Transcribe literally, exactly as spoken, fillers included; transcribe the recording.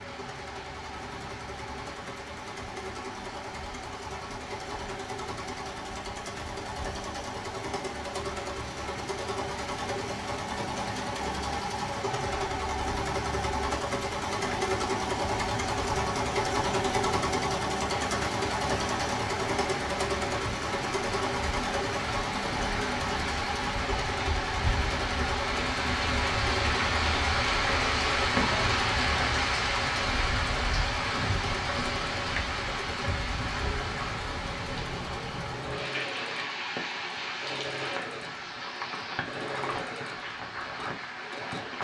(no speech)